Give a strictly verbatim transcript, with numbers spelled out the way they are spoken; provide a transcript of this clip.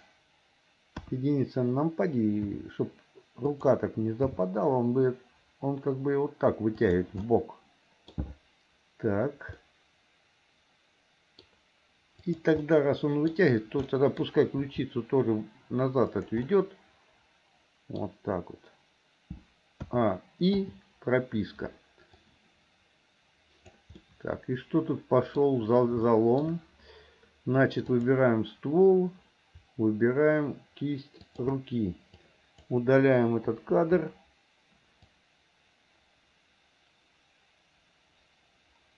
единица на нампаде, чтобы рука так не западала, он бы, он как бы вот так вытягивает в бок. Так. И тогда, раз он вытягивает, то тогда пускай ключицу тоже назад отведет. Вот так вот. А, и прописка. Так, и что тут пошел залом? Значит, выбираем ствол, выбираем кисть руки. Удаляем этот кадр.